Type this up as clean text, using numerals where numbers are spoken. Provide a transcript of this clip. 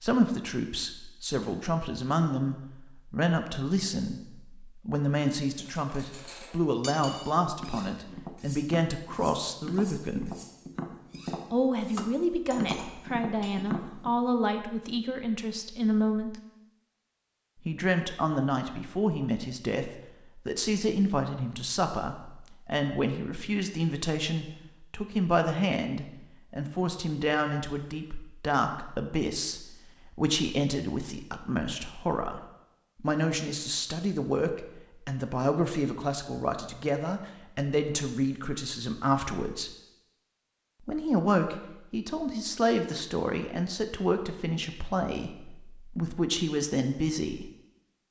Some of the troops, several trumpeters among them, ran up to listen, when the man seized a trumpet, blew a loud blast upon it, and began to cross the Rubicon. "Oh, have you really begun it?" cried Diana, all alight with eager interest in a moment. He dreamt on the night before he met his death that Cæsar invited him to supper, and when he refused the invitation, took him by the hand and forced him down into a deep dark abyss, which he entered with the utmost horror. My notion is to study the work and the biography of a classical writer together, and then to read criticism afterwards. When he awoke, he told his slave the story, and set to work to finish a play, with which he was then busy.